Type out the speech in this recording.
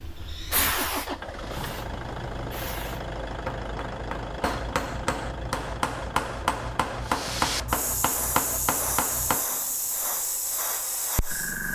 (no speech)